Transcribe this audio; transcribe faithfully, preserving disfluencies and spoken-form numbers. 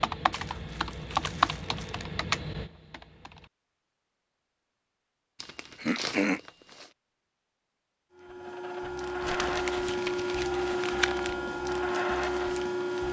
(no speech)